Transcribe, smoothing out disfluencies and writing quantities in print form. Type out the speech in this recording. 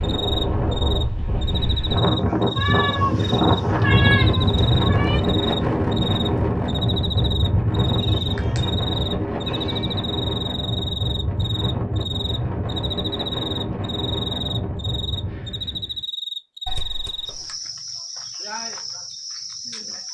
(no speech)